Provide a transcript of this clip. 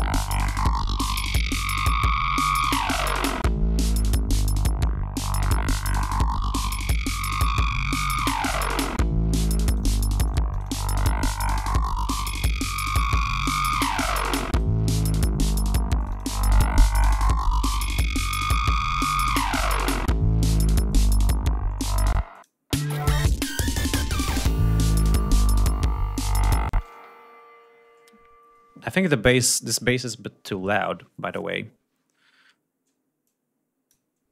I think this bass is a bit too loud, by the way.